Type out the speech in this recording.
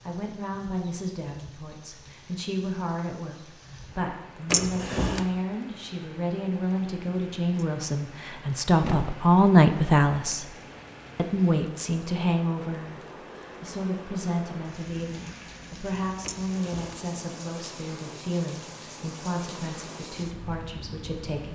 I went round by Mrs. Davenport's, and she were hard at work, but the minute I told my errand she were ready and willing to go to Jane Wilson and stop up all night with Alice. A leaden weight seemed to hang over her, a sort of presentiment of evil, or perhaps only an excess of low-spirited feeling in consequence of the 2 departures which had taken